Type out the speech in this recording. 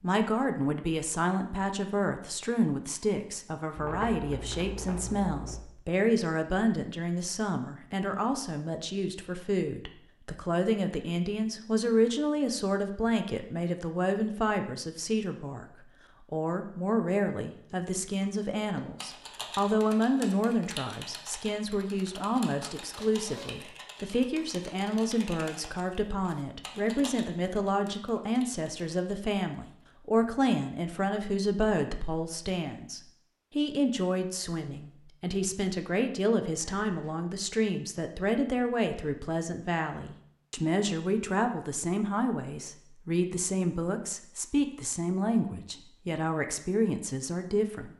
My garden would be a silent patch of earth strewn with sticks of a variety of shapes and smells. Berries are abundant during the summer and are also much used for food. The clothing of the Indians was originally a sort of blanket made of the woven fibers of cedar bark, or, more rarely, of the skins of animals, although among the northern tribes, skins were used almost exclusively. The figures of animals and birds carved upon it represent the mythological ancestors of the family, or clan in front of whose abode the pole stands. He enjoyed swimming, and he spent a great deal of his time along the streams that threaded their way through Pleasant Valley. To measure, we travel the same highways, read the same books, speak the same language, yet our experiences are different.